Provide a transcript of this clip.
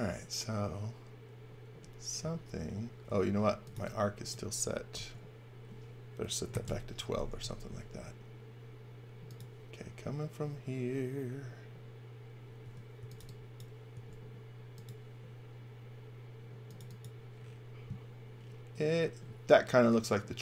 Alright, so something. Oh, you know what? My arc is still set. Better set that back to 12 or something like that. Okay, coming from here. That kind of looks like the